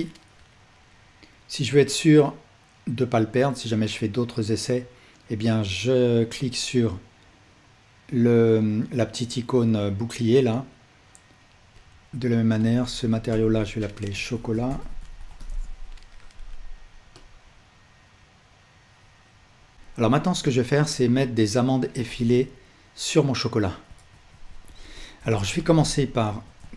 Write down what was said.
Si je veux être sûr de ne pas le perdre, si jamais je fais d'autres essais, eh bien je clique sur la petite icône bouclier là. De la même manière, ce matériau là, je vais l'appeler chocolat. Alors maintenant, ce que je vais faire, c'est mettre des amandes effilées sur mon chocolat. Alors je vais commencer par